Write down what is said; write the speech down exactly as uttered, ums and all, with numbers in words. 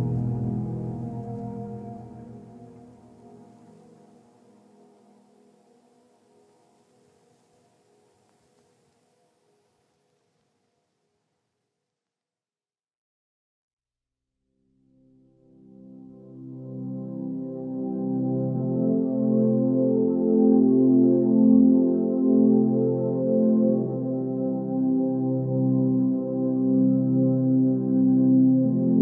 (no speech)